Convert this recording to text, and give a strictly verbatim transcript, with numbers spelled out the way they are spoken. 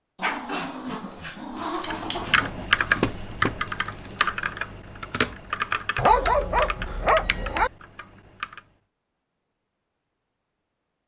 (no speech)